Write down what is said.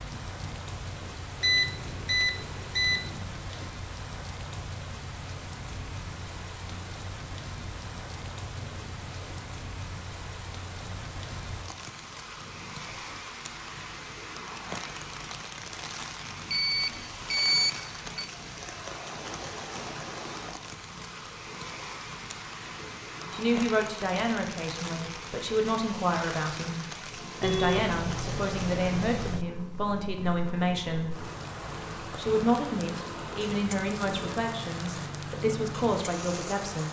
She knew he wrote to Diana occasionally, but she would not inquire about him, and Diana, supposing that Anne heard from him, volunteered no information. She would not admit, even in her inmost reflections, that this was caused by Gilbert's absence.